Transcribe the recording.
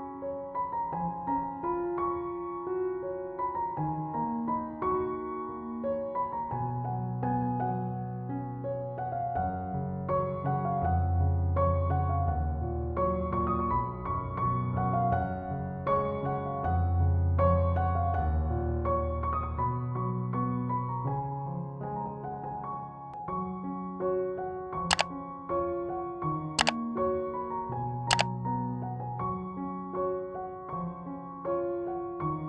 (no speech)